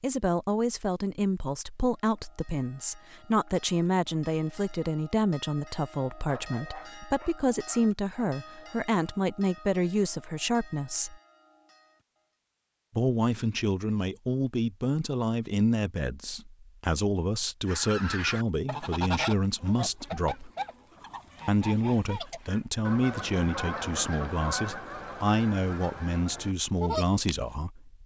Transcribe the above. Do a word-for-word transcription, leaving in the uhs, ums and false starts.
Isabel always felt an impulse to pull out the pins, not that she imagined they inflicted any damage on the tough old parchment, but because it seemed to her her aunt might make better use of her sharpness. Poor wife and children may all be burnt alive in their beds, as all of us to a certainty shall be, for the insurance must drop. Brandy and water, don't tell me that you only take two small glasses. I know what men's two small glasses are.